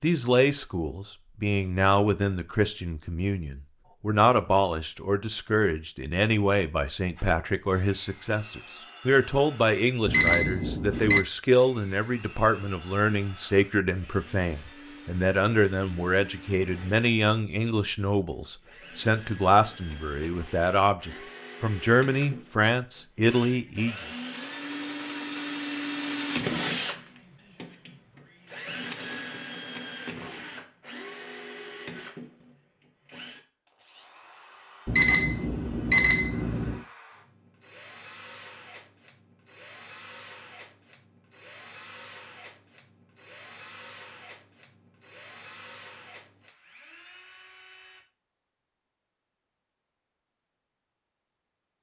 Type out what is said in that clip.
These lay schools, being now within the Christian communion, were not abolished or discouraged in any way by St. Patrick or his successors. We are told by English writers that they were skilled in every department of learning, sacred and profane, and that under them were educated many young English nobles sent to Glastonbury with that object, from Germany, France, Italy, Egypt.